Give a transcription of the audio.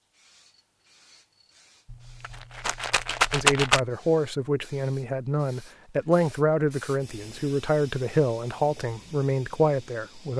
Aided by their horse, of which the enemy had none, at length routed the Corinthians, who retired to the hill, and halting, remained quiet there, without